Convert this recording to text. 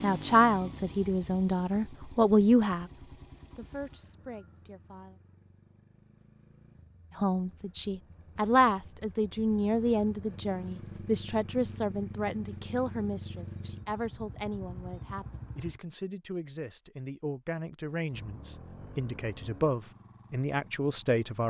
"Now, child," said he to his own daughter, "what will you have?" "The first sprig, dear father." "Home," said she. At last, as they drew near the end of the journey, this treacherous servant threatened to kill her mistress if she ever told anyone what had happened. It is considered to exist in the organic derangements indicated above, in the actual state of our